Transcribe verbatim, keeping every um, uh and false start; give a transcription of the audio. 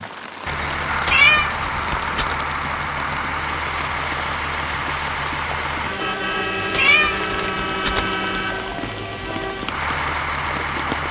(no speech)